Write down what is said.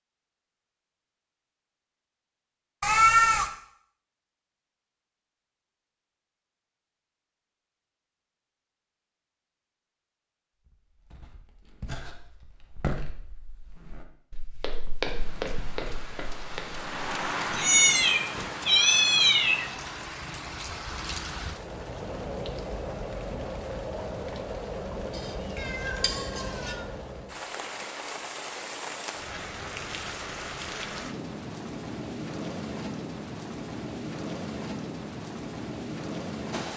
(no speech)